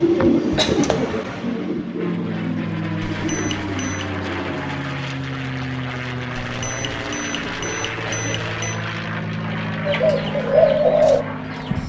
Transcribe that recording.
(no speech)